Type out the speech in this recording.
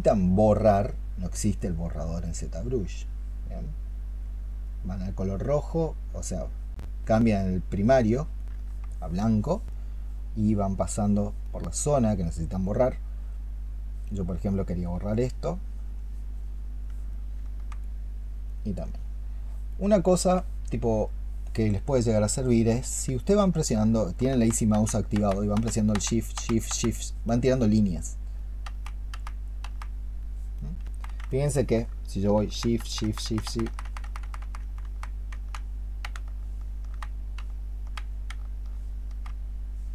necesitan borrar, no existe el borrador en ZBrush. ¿Bien? Van al color rojo, o sea, cambian el primario a blanco y van pasando por la zona que necesitan borrar. Yo, por ejemplo, quería borrar esto y también. Una cosa tipo que les puede llegar a servir es si ustedes van presionando, tienen la Easy Mouse activado y van presionando el Shift, van tirando líneas. Fíjense que si yo voy Shift,